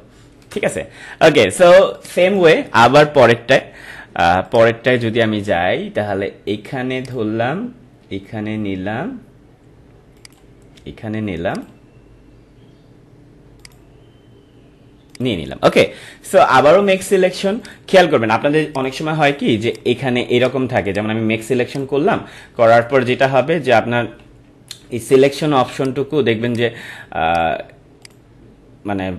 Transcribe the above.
ঠিক আছে okay so same way আবার পরেরটায় যদি আমি যাই তাহলে এখানে ধরলাম এখানে নিলাম ওকে সো আবারও মেক সিলেকশন খেয়াল করবেন আপনাদের অনেক সময় হয় কি যে এখানে এরকম থাকে যেমন আমি মেক সিলেকশন করলাম করার পর যেটা হবে যে আপনার এই সিলেকশন অপশনটুকু দেখবেন যে মানে